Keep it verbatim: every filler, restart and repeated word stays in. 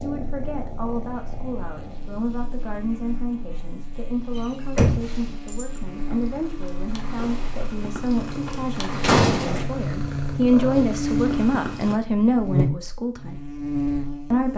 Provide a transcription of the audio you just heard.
He would forget all about school hours, roam about the gardens and plantations, get into long conversations with the workmen, and eventually, when he found that he was somewhat too casual to talk to the employer, he enjoined us to look him up and let him know when it was school time. On our